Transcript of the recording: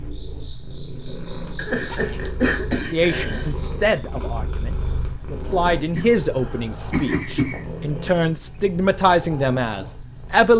Enunciation instead of argument, replied in his opening speech, in turn stigmatizing them as